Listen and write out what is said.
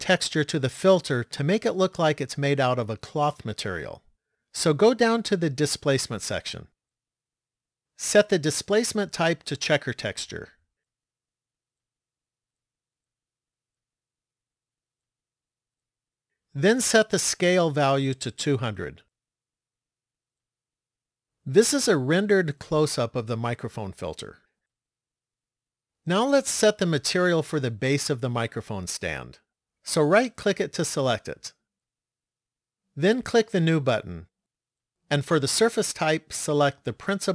texture to the filter to make it look like it's made out of a cloth material. So go down to the displacement section. Set the displacement type to checker texture. Then set the scale value to 200. This is a rendered close-up of the microphone filter. Now let's set the material for the base of the microphone stand. So right-click it to select it. Then click the New button, and for the surface type, select the Principal